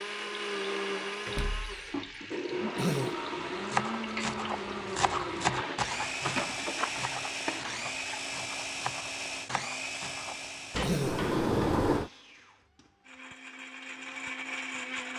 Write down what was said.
(no speech)